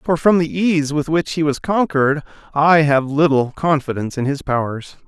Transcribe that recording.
For from the ease with which he was conquered, I have little confidence in his powers.